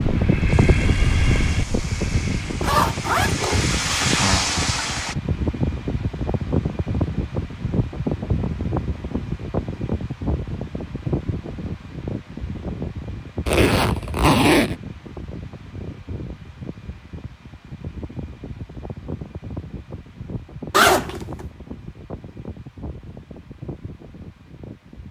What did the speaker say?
(no speech)